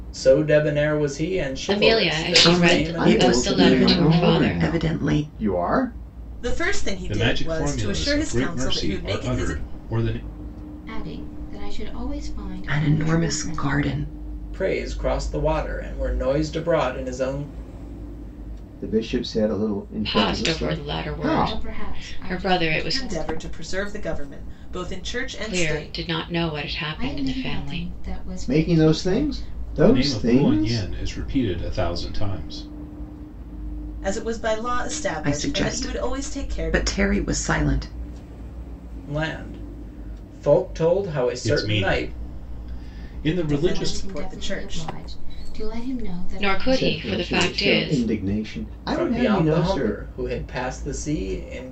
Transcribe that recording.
So debonair was he and chivalrous. Amelia, has she read the ghostly letter to her father? Evidently. You are? The first thing he did was to assure his counsel that he would make it his... Adding that I should always find... an enormous garden. Praise crossed the water and were noised abroad in his own... The bishop said a little... Paused over the latter word. Perhaps her brother, it was... endeavored to preserve the government, both in church and state. Did not know what had happened in the family. That was making those things? Those things? The name of Guan Yin is repeated 1,000 times. As it was by law established, and that he would always take care of... But Terry was silent. Land. Folk told how a certain night... In the religious... support the church. To let him know that... Nor could he, for the fact is... Indignation. From beyond the Humber, who had passed the sea in